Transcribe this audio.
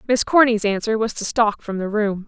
Miss Corny's answer was to stalk from the room.